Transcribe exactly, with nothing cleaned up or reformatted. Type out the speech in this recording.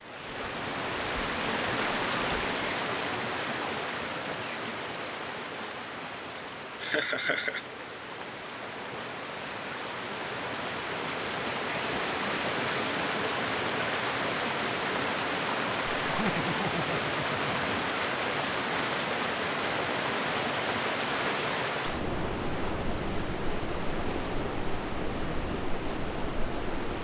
(no speech)